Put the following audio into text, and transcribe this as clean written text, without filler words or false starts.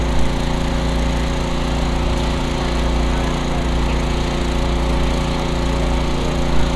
(no speech)